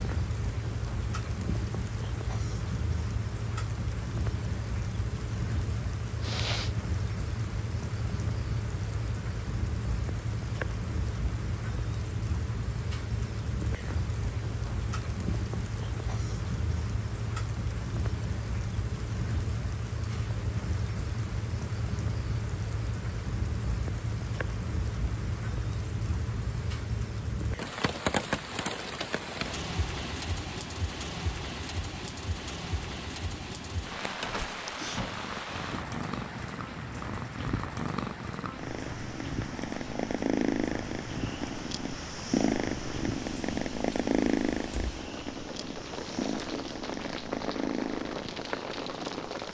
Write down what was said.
(no speech)